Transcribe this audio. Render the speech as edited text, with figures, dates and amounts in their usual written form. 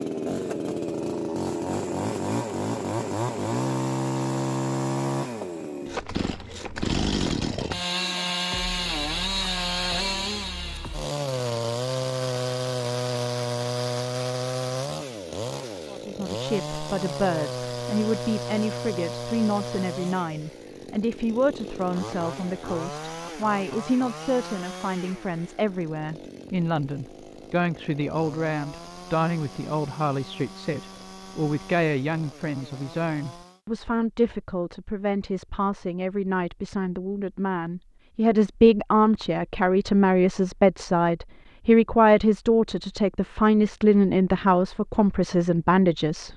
Ship, but a bird, and he would beat any frigate 3 knots in every 9. And if he were to throw himself on the coast, why, is he not certain of finding friends everywhere? In London, going through the old round, dining with the old Harley Street set, or with gayer young friends of his own. It was found difficult to prevent his passing every night beside the wounded man. He had his big armchair carried to Marius's bedside. He required his daughter to take the finest linen in the house for compresses and bandages.